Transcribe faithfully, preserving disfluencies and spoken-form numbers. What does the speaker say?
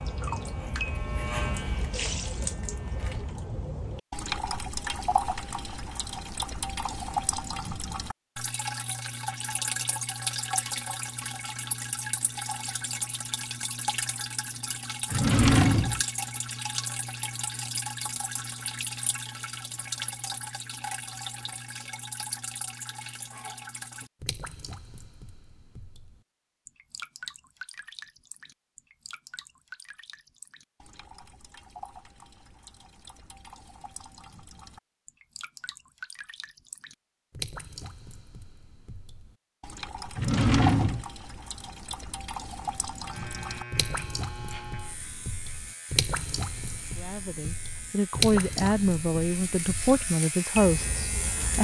Recorded admirably with the deportment of its hosts.